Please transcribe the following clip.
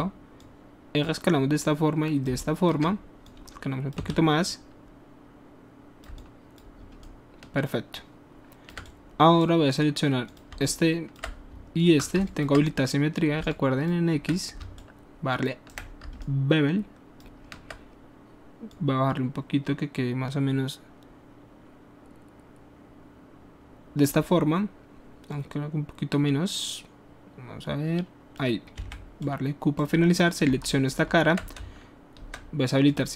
Escalamos de esta forma y de esta forma. Escalamos un poquito más. Perfecto. Ahora voy a seleccionar este y este. Tengo habilitada simetría, recuerden, en X. Darle bevel. Voy a bajarle un poquito que quede más o menos de esta forma, aunque un poquito menos. Vamos a ver, ahí. Darle Q para finalizar, selecciono esta cara. Voy a habilitar